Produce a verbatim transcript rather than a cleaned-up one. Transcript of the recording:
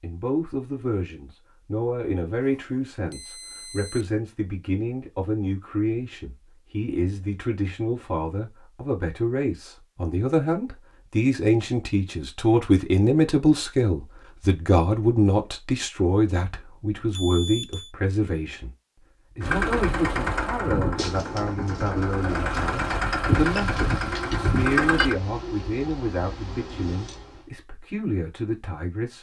In both of the versions, Noah, in a very true sense, represents the beginning of a new creation. He is the traditional father of a better race. On the other hand, these ancient teachers taught with inimitable skill that God would not destroy that which was worthy of preservation. It's not only put in parallel to that found in the Babylonian account, but the latter, the smearing of the ark within and without the bitumen, is peculiar to the Tigris